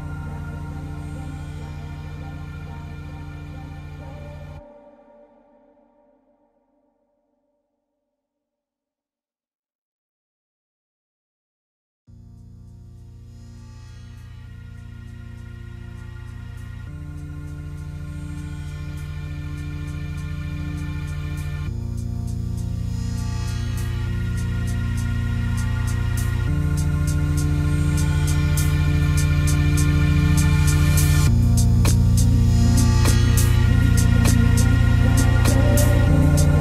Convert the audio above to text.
(no speech)